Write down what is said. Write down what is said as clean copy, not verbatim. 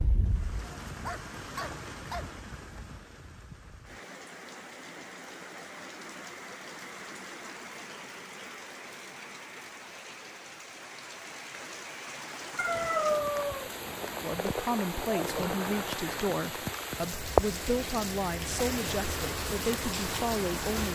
Commonplace when he reached his door, was built on lines so majestic that they could be followed only